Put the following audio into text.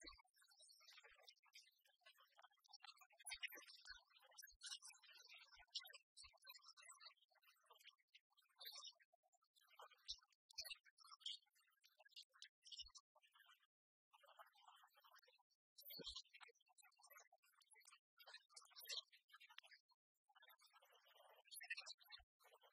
(no speech)